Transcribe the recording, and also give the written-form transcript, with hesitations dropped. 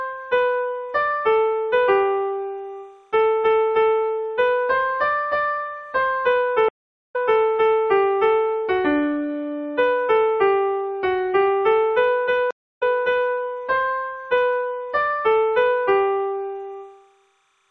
(no speech)